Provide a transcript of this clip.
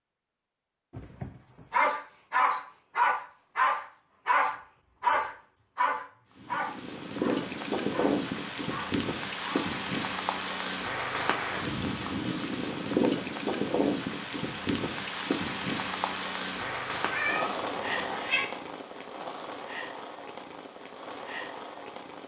(no speech)